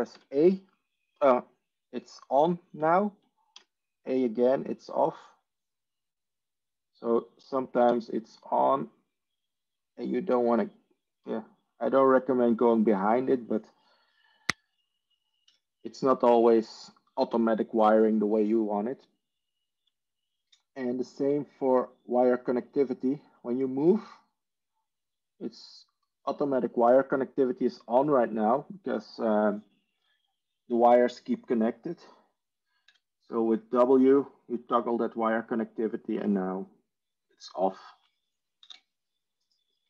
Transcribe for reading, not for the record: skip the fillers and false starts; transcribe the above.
press A. It's on now. A again, it's off. So sometimes it's on and you don't want to, I don't recommend going behind it, but it's not always automatic wiring the way you want it. And the same for wire connectivity. When you move, it's automatic wire connectivity is on right now because the wires keep connected. So with W, you toggle that wire connectivity and now it's off.